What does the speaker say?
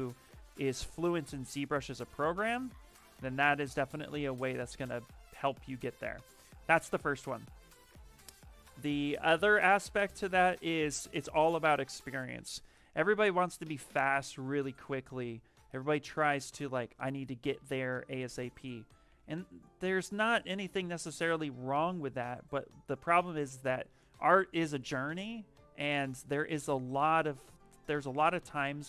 is fluent in ZBrush as a program, then that is definitely a way that's going to help you get there. That's the first one. The other aspect to that is it's all about experience. Everybody wants to be fast really quickly. Everybody tries to, like, I need to get there ASAP. And there's not anything necessarily wrong with that, but the problem is that art is a journey, and there's a lot of times